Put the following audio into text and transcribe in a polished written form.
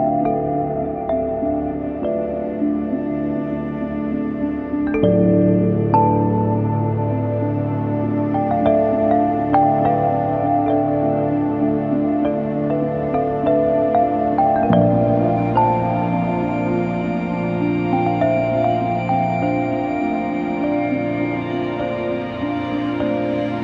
(no speech)